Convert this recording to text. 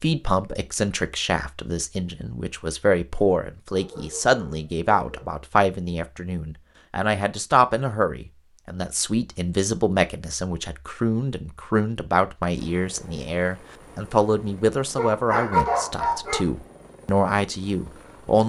feed pump eccentric shaft of this engine, which was very poor and flaky, suddenly gave out about 5 in the afternoon, and I had to stop in a hurry, and that sweet invisible mechanism which had crooned and crooned about my ears in the air and followed me whithersoever I went stopped too, nor I to you, only